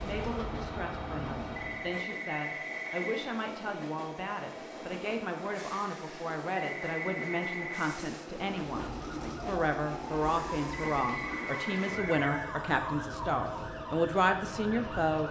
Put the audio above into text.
Mabel looked distressed for a moment. Then she said, "I wish I might tell you all about it, but I gave my word of honor before I read it that I wouldn't mention the contents to anyone. Forever, hurrah, fans, hurrah. Our team is the winner, our captain's a star, and we'll drive the senior foe